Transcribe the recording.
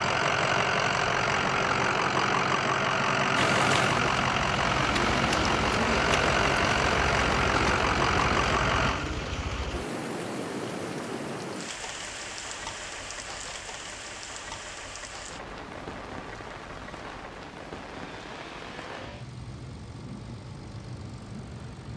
(no speech)